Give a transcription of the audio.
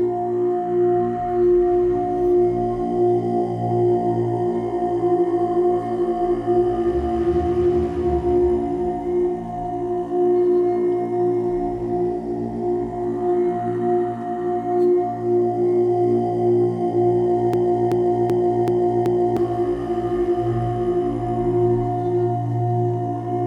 (no speech)